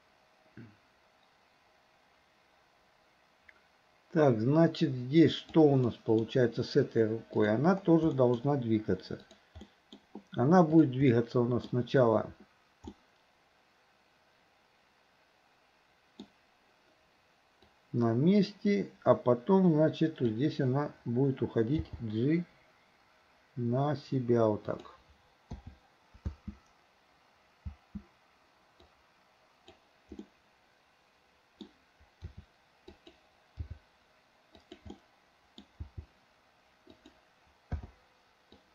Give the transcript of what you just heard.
Так, значит, здесь что у нас получается с этой рукой? Она тоже должна двигаться. Она будет двигаться у нас сначала на месте, а потом, значит, вот здесь она будет уходить G на себя вот так.